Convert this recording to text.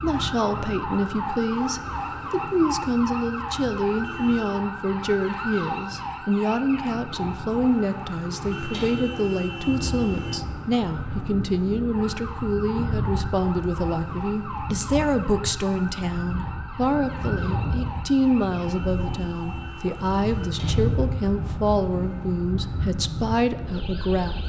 Blush all patent if you please. The breeze comes a little chilly from yon verdurous hills. In yachting caps and flowing neckties they pervaded the lake to its limits. "Now," he continued, when Mr. Cooley had responded with alacrity, "is there a bookstore in town?" Far up the lake, 18 miles above the town, the eye of this cheerful camp follower of Boone's had spied out a graph